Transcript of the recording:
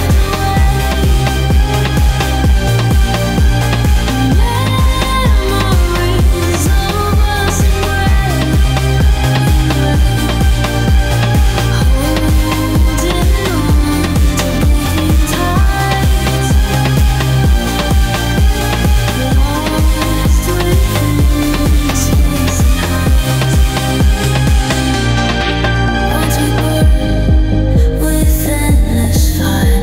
(no speech)